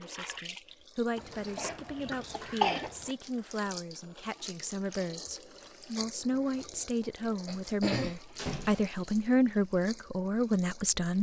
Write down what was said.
her sister, who liked better skipping about the fields, seeking flowers and catching summer birds, while Snow White stayed at home with her mother, either helping her in her work or, when that was done,